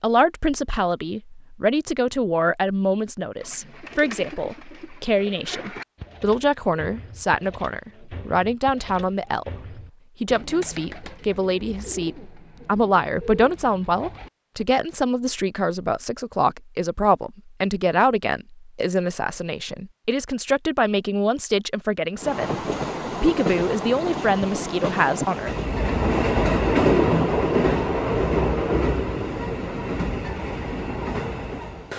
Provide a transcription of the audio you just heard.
a large principality ready to go to war at a moment's notice. For example, Carrie Nation. Little Jack Horner sat in a corner, riding downtown on the L. He jumped to his feet, gave a lady his seat. I'm a liar, but don't it sound well? To get in some of the streetcars about 6 o'clock is a problem, and to get out again is an assassination. It is constructed by making 1 stitch and forgetting 7. Peekaboo is the only friend the mosquito has on Earth.